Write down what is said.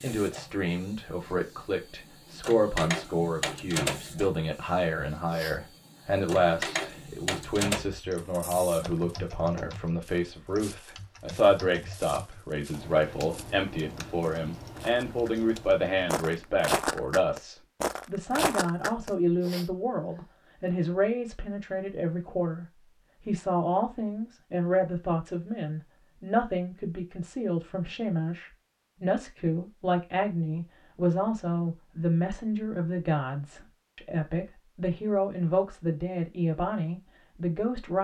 Into it streamed, over it clicked score upon score of cubes, building it higher and higher. And at last, it was twin sister of Norhala who looked upon her from the face of Ruth. I saw Drake stop, raise his rifle, empty it before him, and holding Ruth by the hand, race back toward us. The sun god also illumined the world, and his rays penetrated every quarter. He saw all things and read the thoughts of men. Nothing could be concealed from Shamash. Nusku, like Agni, was also the messenger of the gods. Epic, the hero invokes the dead Eabani, the ghost